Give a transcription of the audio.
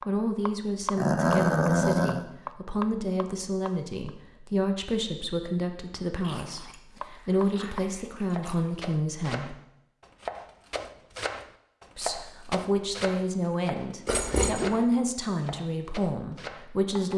When all these were assembled together in the city, upon the day of the solemnity, the archbishops were conducted to the palace, in order to place the crown upon the king's head, of which there is no end, that one has time to read a poem, which is